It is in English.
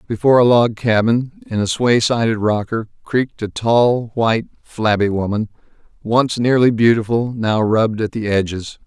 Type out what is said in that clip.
Before a log cabin, in a sway-sided rocker, creaked a tall, white, flabby woman, once nearly beautiful, now rubbed at the edges.